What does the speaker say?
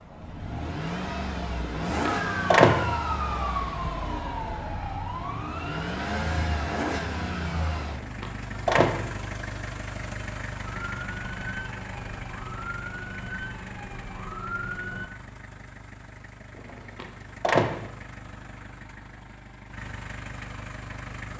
(no speech)